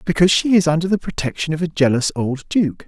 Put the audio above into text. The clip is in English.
because she is under the protection of a jealous old duke.